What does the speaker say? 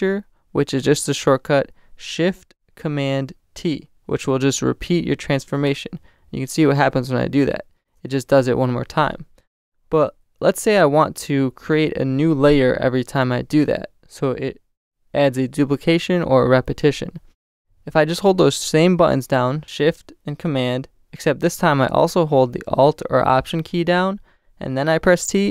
selector, which is just the shortcut Shift-Command-T, which will just repeat your transformation. You can see what happens when I do that. It just does it one more time. But let's say I want to create a new layer every time I do that, so it adds a duplication or a repetition. If I just hold those same buttons down, Shift and Command, except this time I also hold the Alt or Option key down, and then I press T,